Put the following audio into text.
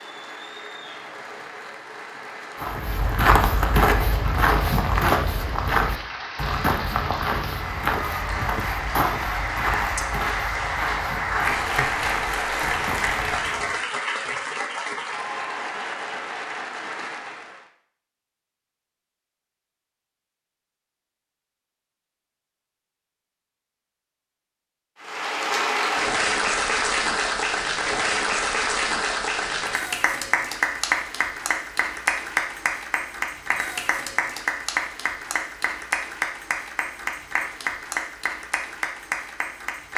(no speech)